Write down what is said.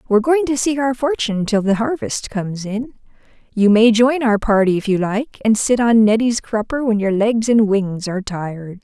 We're going to seek our fortune till the harvest comes in. You may join our party if you like, and sit on Nettie's crupper when your legs and wings are tired.